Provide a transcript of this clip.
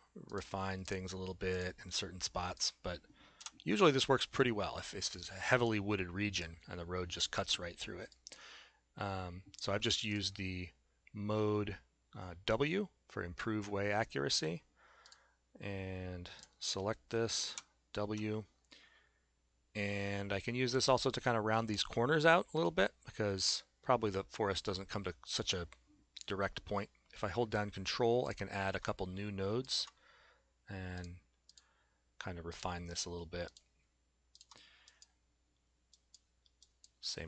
refine things a little bit in certain spots, but usually this works pretty well if it's a heavily wooded region and the road just cuts right through it. So I've just used the mode W for improve way accuracy, and select this W, and I can use this also to kind of round these corners out a little bit, because probably the forest doesn't come to such a direct point. If I hold down Control, I can add a couple new nodes and kind of refine this a little bit. Same